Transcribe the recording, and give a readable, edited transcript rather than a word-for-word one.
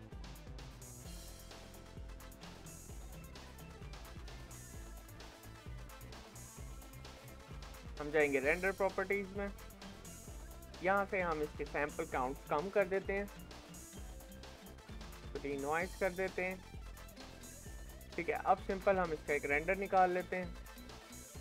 हम जाएंगे render properties में, यहाँ से हम इसके सैंपल काउंट कम कर देते हैं, तो डिनॉइस कर देते हैं। ठीक है, अब सिंपल हम इसका एक रेंडर निकाल लेते हैं।